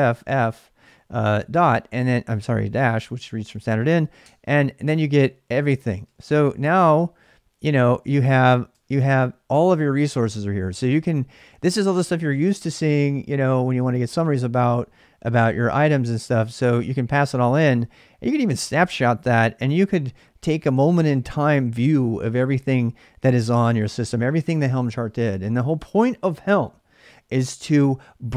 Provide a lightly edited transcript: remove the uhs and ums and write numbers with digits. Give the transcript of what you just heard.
dot, and then I'm sorry, dash, which reads from standard in, and then you get everything. So now, you know, you have all of your resources are here. So you can, this is all the stuff you're used to seeing, you know, when you want to get summaries about your items and stuff. So you can pass it all in. You can even snapshot that, and you could take a moment in time view of everything that is on your system, everything the Helm chart did. And the whole point of Helm is to